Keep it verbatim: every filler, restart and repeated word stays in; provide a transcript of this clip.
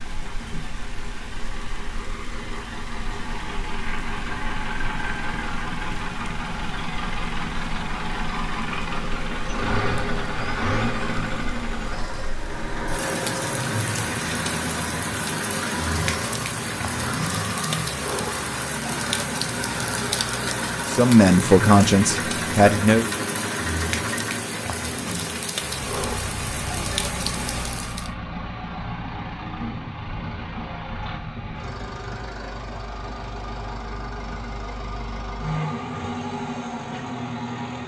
Some men, for conscience, had no...